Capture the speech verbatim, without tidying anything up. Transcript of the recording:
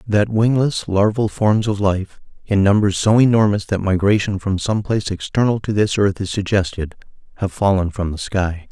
that wingless larval forms of life, in numbers so enormous that migration from someplace external to this earth is suggested, have fallen from the sky.